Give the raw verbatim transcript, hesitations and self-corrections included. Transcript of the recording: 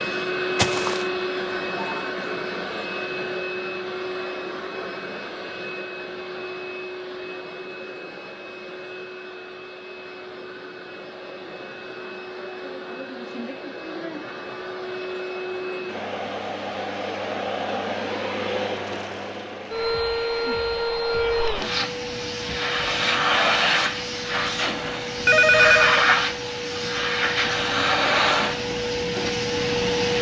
(no speech)